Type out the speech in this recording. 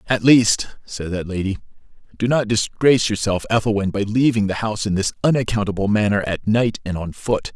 "At least," said that lady, "do not disgrace yourself, Ethelwyn, by leaving the house in this unaccountable manner at night and on foot.